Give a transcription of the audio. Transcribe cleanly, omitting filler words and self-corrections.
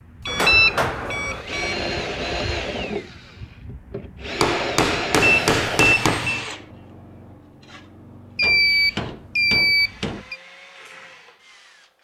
(no speech)